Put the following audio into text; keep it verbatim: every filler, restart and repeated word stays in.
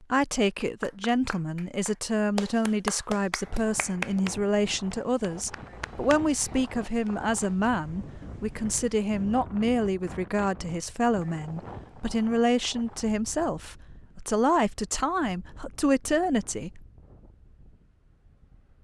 I take it that gentleman is a term that only describes a person in his relation to others, but when we speak of him as a man, we consider him not merely with regard to his fellow men, but in relation to himself, to life, to time, to eternity.